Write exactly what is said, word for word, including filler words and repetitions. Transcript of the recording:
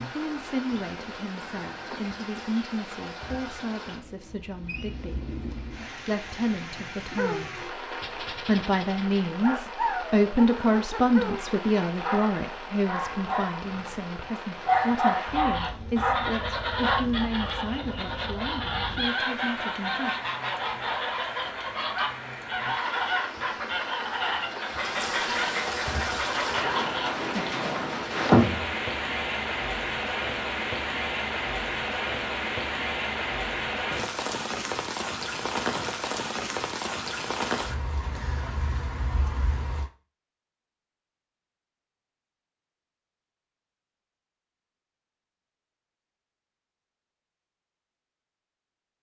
He insinuated himself into the intimacy of all servants of Sir John Digby, lieutenant of the Tower, and by their means opened a correspondence with the Earl of Warwick, who was confined in the same prison. What I fear is that if he remained silent much longer she would take matters in hand.